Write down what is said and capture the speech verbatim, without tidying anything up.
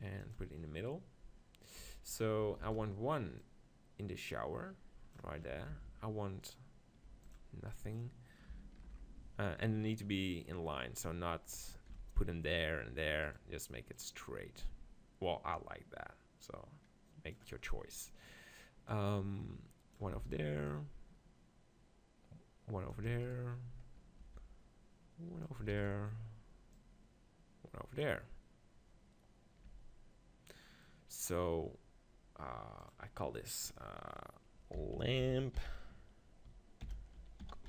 and put it in the middle. So I want one in the shower right there. I want nothing, uh, and they need to be in line, so not put them there and there, just make it straight. Well, I like that, so make your choice. Um, one over there, one over there, one over there, one over there. So uh, I call this uh, lamp